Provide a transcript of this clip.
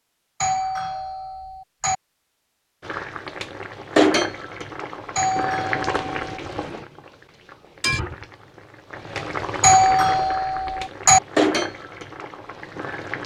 (no speech)